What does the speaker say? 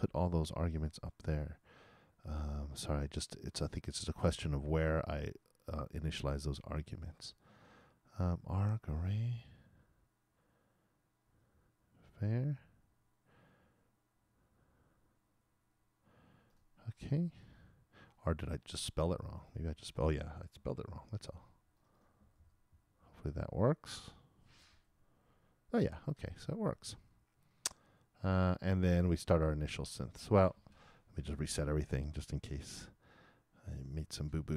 put all those arguments up there. Sorry, I think it's just a question of where I initialize those arguments. Arg array fair. Okay. Or did I just spell it wrong? Maybe I just spelled, oh yeah, I spelled it wrong. That's all. Hopefully that works. Oh yeah, okay, so it works. And then we start our initial synths. Well, let me just reset everything just in case I made some boo-boo.